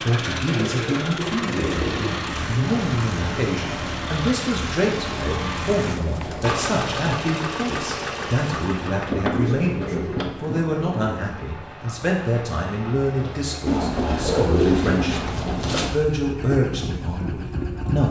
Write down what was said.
Portuguese had been infuriated in the more normal occasion, and this was Drake's way of informing them that such had been the case. Dante would gladly have remained with them, for they were not unhappy, and spent their time in learned discourse and scholarly friendship. But Virgil urged them onward. "No,